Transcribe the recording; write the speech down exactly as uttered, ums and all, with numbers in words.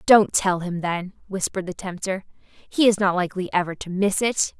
"Don't tell him then," whispered the tempter. "He is not likely ever to miss it."